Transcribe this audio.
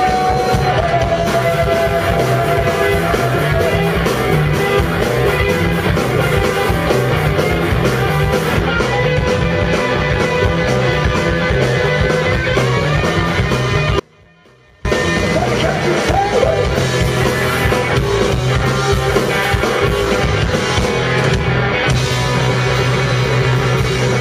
(no speech)